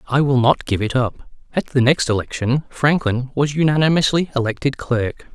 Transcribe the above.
I will not give it up. At the next election, Franklin was unanimously elected clerk.